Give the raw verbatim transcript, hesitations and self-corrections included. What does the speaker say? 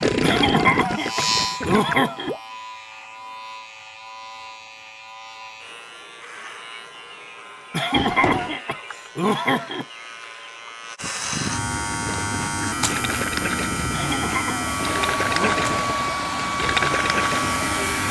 (no speech)